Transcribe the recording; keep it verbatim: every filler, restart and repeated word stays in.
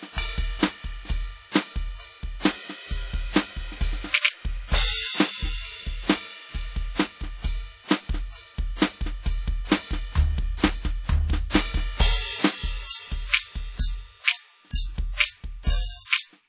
(no speech)